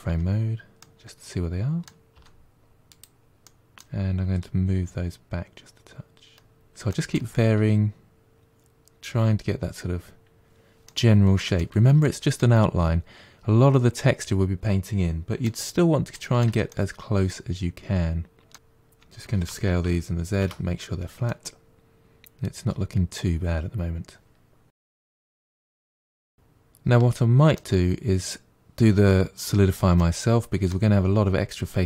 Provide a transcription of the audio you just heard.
frame mode just to see where they are. And I'm going to move those back just a touch. So I'll just keep varying, trying to get that sort of general shape. Remember, it's just an outline. A lot of the texture will be painting in, but you'd still want to try and get as close as you can. Just going to scale these in the Z, make sure they're flat. It's not looking too bad at the moment. Now what I might do is do the solidify myself, because we're going to have a lot of extra face